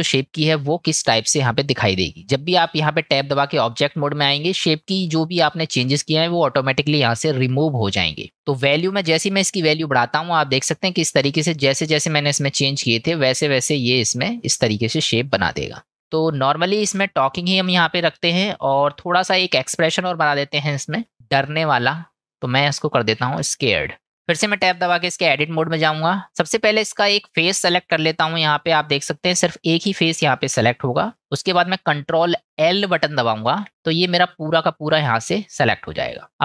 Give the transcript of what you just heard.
Shape की है वो किस टाइप से यहाँ पे दिखाई देगी। जब भी आप यहाँ पे टैब दबा के ऑब्जेक्ट मोड में आएंगे, शेप की जो भी आपने चेंजेस किया है वो ऑटोमेटिकली यहाँ से रिमूव हो जाएंगे। तो वैल्यू में जैसे मैं इसकी वैल्यू बढ़ाता हूँ, आप देख सकते हैं कि इस तरीके से जैसे जैसे मैंने इसमें चेंज किए थे वैसे वैसे ये इसमें इस तरीके से शेप बना देगा। तो नॉर्मली इसमें टॉकिंग ही हम यहाँ पे रखते हैं और थोड़ा सा एक एक्सप्रेशन और बना देते हैं इसमें, डरने वाला। तो मैं इसको कर देता हूँ स्केयर्ड। फिर से मैं टैब दबा के इसके एडिट मोड में जाऊंगा। सबसे पहले इसका एक फेस सेलेक्ट कर लेता हूँ। यहाँ पे आप देख सकते हैं सिर्फ एक ही फेस यहाँ पे सेलेक्ट होगा। उसके बाद मैं Ctrl L बटन दबाऊंगा तो ये मेरा पूरा का पूरा यहाँ से सेलेक्ट हो जाएगा।